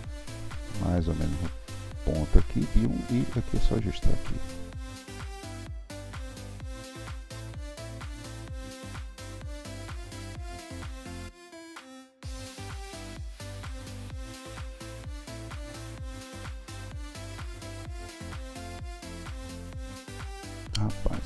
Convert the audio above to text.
mais ou menos no ponto aqui de 1 e aqui é só ajustar aqui. Rapaz,